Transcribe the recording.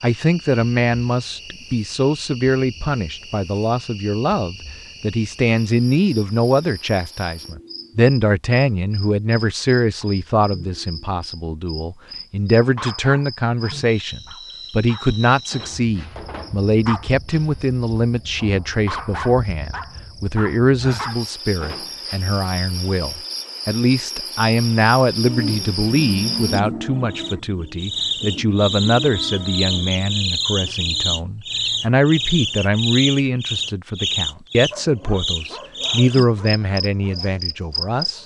I think that a man must be so severely punished by the loss of your love that he stands in need of no other chastisement." Then D'Artagnan, who had never seriously thought of this impossible duel, endeavored to turn the conversation, but he could not succeed. Milady kept him within the limits she had traced beforehand, with her irresistible spirit and her iron will. "At least I am now at liberty to believe, without too much fatuity, that you love another," said the young man in a caressing tone, "and I repeat that I'm really interested for the Count." "Yet," said Porthos, "neither of them had any advantage over us.